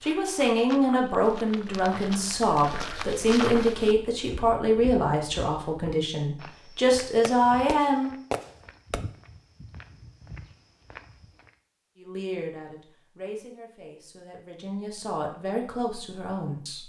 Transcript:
She was singing in a broken, drunken sob that seemed to indicate that she partly realized her awful condition. Just as I am. She leered at it, raising her face so that Virginia saw it very close to her own.